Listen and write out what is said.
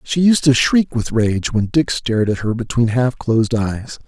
She used to shriek with rage when Dick stared at her between half-closed eyes.